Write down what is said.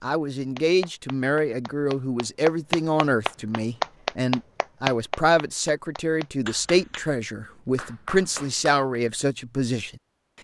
I was engaged to marry a girl who was everything on earth to me, and I was private secretary to the state treasurer with the princely salary of such a position.